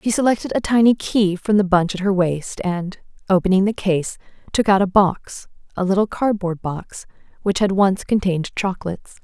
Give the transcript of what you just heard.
He selected a tiny key from the bunch at her waist and, opening the case, took out a box, a little cardboard box, which had once contained chocolates.